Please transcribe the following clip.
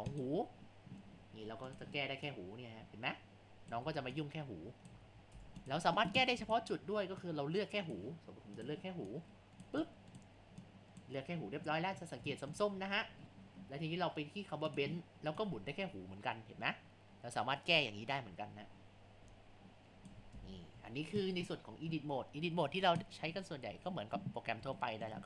2 หูนี่เราก็จะแก้ได้แค่หูเนี่ยเห็นไหมน้องก็จะมายุ่งแค่หูแล้วสามารถแก้ได้เฉพาะจุดด้วยก็คือเราเลือกแค่หูสมมติผมจะเลือกแค่หูปึ๊บเลือกแค่หูเรียบร้อยแล้วจะสังเกตส้มๆนะฮะแล้วทีนี้เราไปที่คำว่าเบนซ์แล้วก็หมุนได้แค่หูเหมือนกันเห็นไหมเราสามารถแก้อย่างนี้ได้เหมือนกันนะนี่อันนี้คือในส่วนของ Edit Mode ที่เราใช้กันส่วนใหญ่ก็เหมือนกับโปรแกรมทั่วไปได้แล้ว